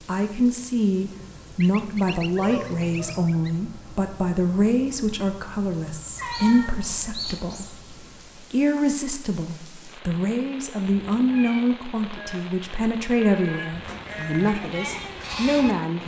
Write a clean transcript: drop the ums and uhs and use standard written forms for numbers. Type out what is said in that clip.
I can see not by the light rays only, but by the rays which are colorless, imperceptible, irresistible, the rays of the unknown quantity which penetrate everywhere. The Methodist, no man